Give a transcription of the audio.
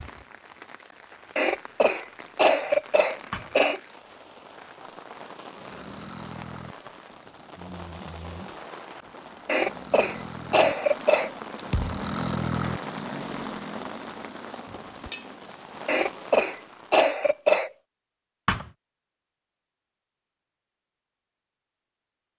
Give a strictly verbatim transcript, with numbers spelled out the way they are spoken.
(no speech)